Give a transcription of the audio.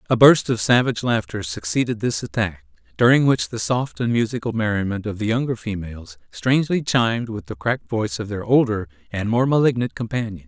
A burst of savage laughter succeeded this attack, during which the soft and musical merriment of the younger females strangely chimed with the cracked voice of their older and more malignant companion.